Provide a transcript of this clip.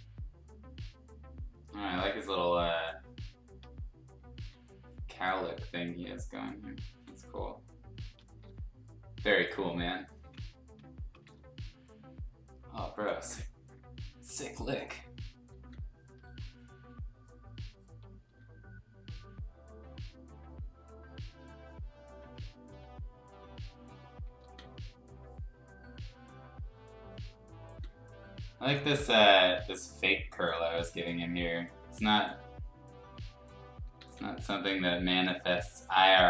I like his little cowlick thing he has going here. That's cool. Very cool, man. Oh, bro, sick lick. I like this this fake curl I was giving him here. It's not something that manifests IRL.